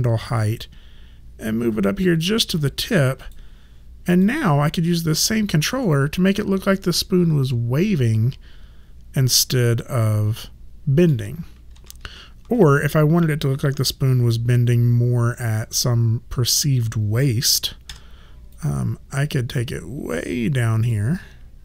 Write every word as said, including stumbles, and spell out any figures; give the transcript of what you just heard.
height and move it up here just to the tip. And now I could use this same controller to make it look like the spoon was waving instead of bending. Or if I wanted it to look like the spoon was bending more at some perceived waist, um, I could take it way down here